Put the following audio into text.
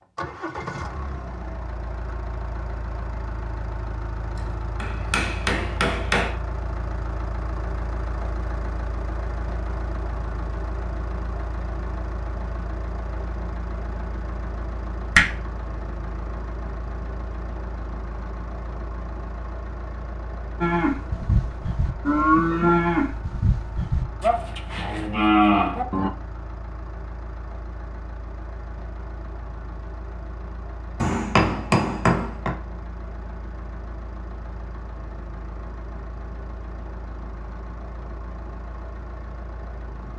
(no speech)